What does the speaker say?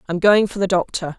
I'm going for the doctor.